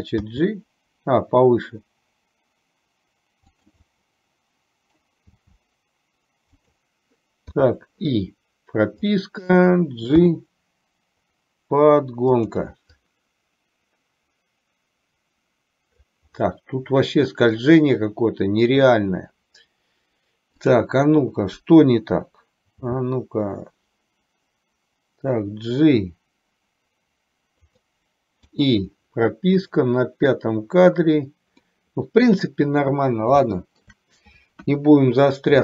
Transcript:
Значит, G, повыше. Так, и прописка, G, подгонка. Так, тут вообще скольжение какое-то нереальное. Так, а ну-ка, что не так? А ну-ка. Так, G и прописка на 5-м кадре. Ну, в принципе, нормально. Ладно, не будем заостряться.